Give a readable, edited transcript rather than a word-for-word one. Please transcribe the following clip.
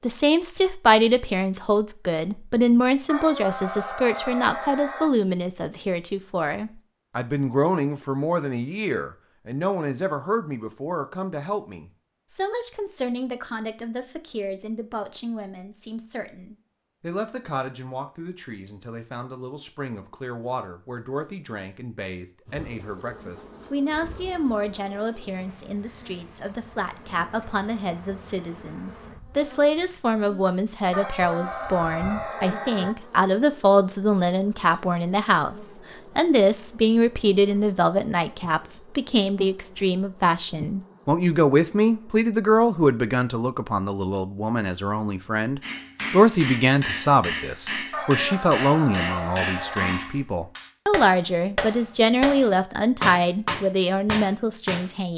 The same stiff-bodied appearance holds good, but in more simple dresses the skirts were not quite as voluminous as heretofore. I've been groaning for more than a year, and no one has ever heard me before or come to help me. So much concerning the conduct of the fakirs in debauching women seems certain. They left the cottage and walked through the trees until they found a little spring of clear water, where Dorothy drank and bathed and ate her breakfast. We now see a more general appearance in the streets of the flat cap upon the heads of citizens. This latest form of woman's head apparel was born, I think, out of the folds of the linen cap worn in the house, and this, being repeated in the velvet nightcaps, became the extreme of fashion. "Won't you go with me?" pleaded the girl, who had begun to look upon the little old woman as her only friend. Dorothy began to sob at this, for she felt lonely among all these strange people. No larger, but is generally left untied with the ornamental strings hanging.